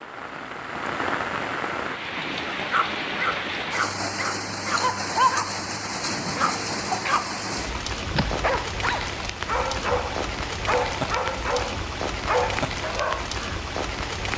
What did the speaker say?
(no speech)